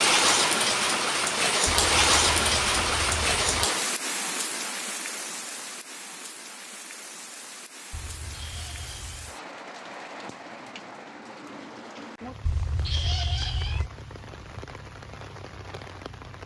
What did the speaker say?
(no speech)